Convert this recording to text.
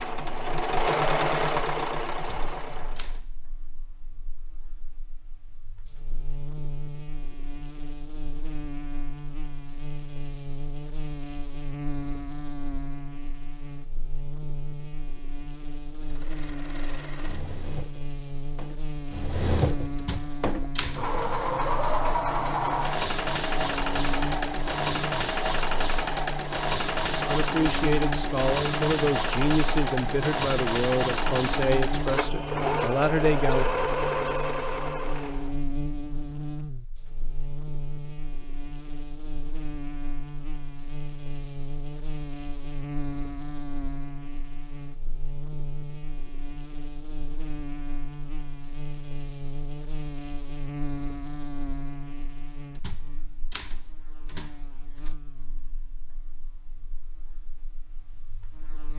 Unappreciated scholar, one of those geniuses embittered by the world, as Conseil expressed it, a latter-day Gallican.